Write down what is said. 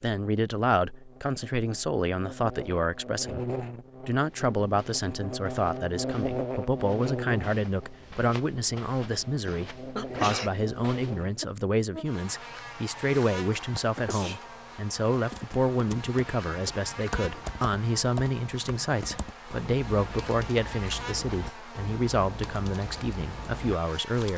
Then read it aloud, concentrating solely on the thought that you are expressing. Do not trouble about the sentence or thought that is coming. Popopo was a kind-hearted Knook, but on witnessing all this misery, caused by his own ignorance of the ways of humans, he straightway wished himself at home, and so left the poor women to recover as best they could. On he saw many interesting sights, but day broke before he had finished the city, and he resolved to come the next evening, a few hours earlier.